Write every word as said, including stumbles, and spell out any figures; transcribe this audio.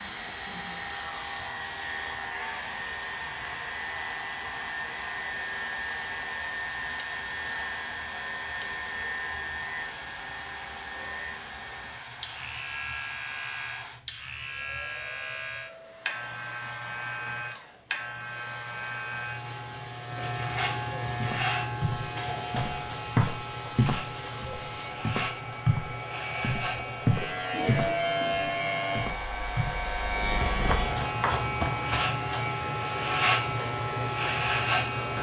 (no speech)